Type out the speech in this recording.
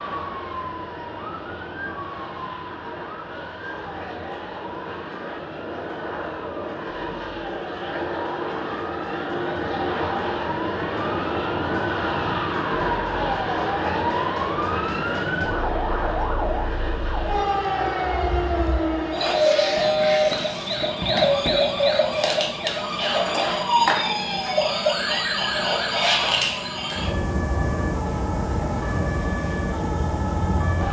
(no speech)